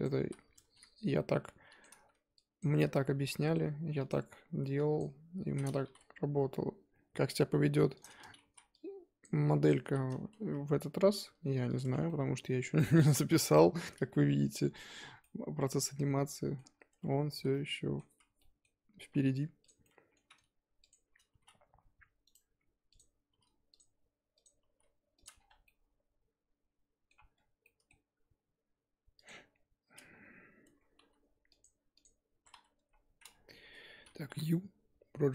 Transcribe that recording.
Это мне так объясняли, я так делал, и у меня так работало. Как себя поведет моделька в этот раз, я не знаю, потому что я еще не записал, как вы видите, процесс анимации. Он все еще впереди. Так,